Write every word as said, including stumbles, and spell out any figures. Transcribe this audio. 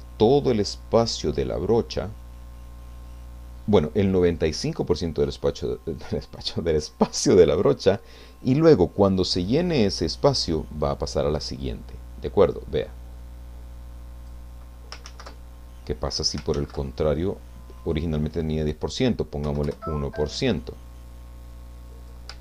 todo el espacio de la brocha, bueno, el noventa y cinco por ciento del espacio, del espacio, del espacio de la brocha, y luego cuando se llene ese espacio va a pasar a la siguiente. ¿De acuerdo? Vea. ¿Qué pasa si por el contrario originalmente tenía diez por ciento? Pongámosle uno por ciento.